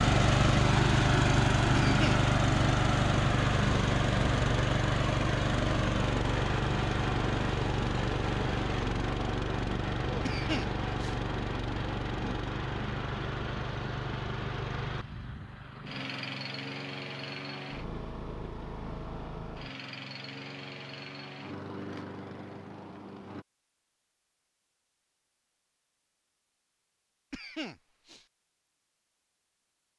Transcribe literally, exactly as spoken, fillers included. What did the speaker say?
Hmm.